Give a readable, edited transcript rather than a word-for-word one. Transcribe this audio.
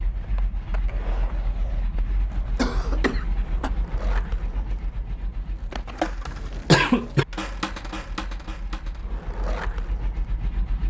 (no speech)